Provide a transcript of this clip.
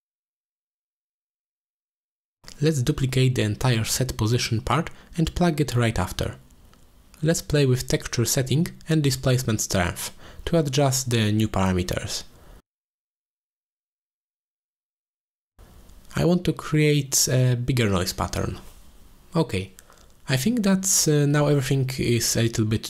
Let's duplicate the entire set position part and plug it right after. Let's play with texture setting and displacement strength to adjust the new parameters. I want to create a bigger noise pattern. Okay, I think that's now everything is a little bit